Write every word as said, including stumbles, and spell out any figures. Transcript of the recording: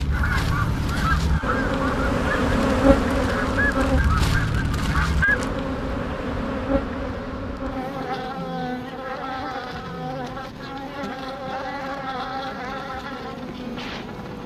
(no speech)